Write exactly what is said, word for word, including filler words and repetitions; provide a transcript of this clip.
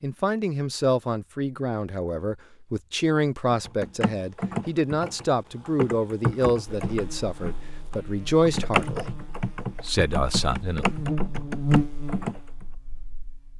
In finding himself on free ground, however, with cheering prospects ahead, he did not stop to brood over the ills that he had suffered, but rejoiced heartily. Said Asatana.